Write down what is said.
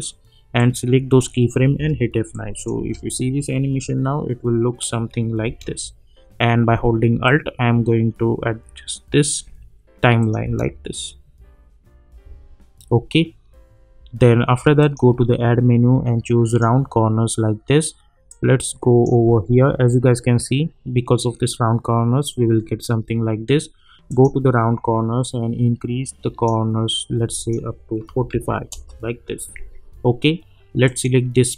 and select those keyframe and hit F9. So if you see this animation now, it will look something like this, and by holding Alt I am going to adjust this timeline like this. Okay, then after that go to the add menu and choose round corners like this. Let's go over here. As you guys can see, because of this round corners we will get something like this. Go to the round corners and increase the corners, let's say up to 45 like this. Okay, let's select this